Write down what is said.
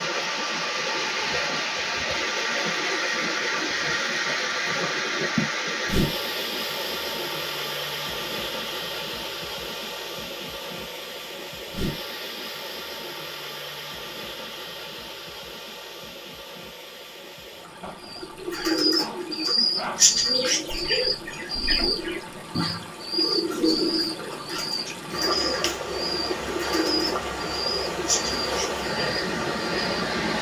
(no speech)